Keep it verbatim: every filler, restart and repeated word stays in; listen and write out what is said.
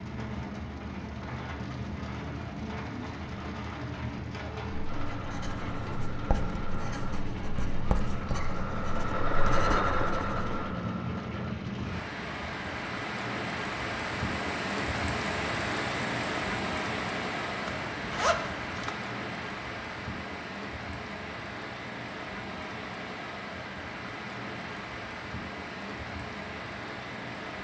(no speech)